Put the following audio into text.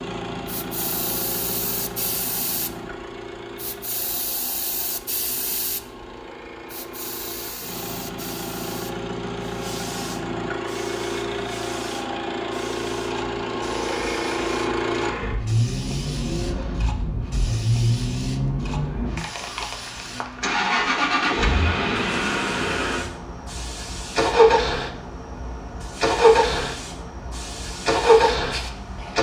(no speech)